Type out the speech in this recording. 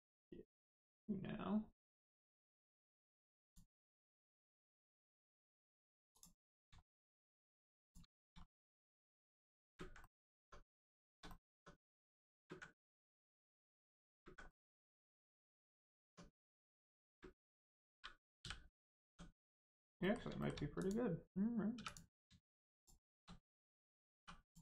now. Actually, it might be pretty good. All right.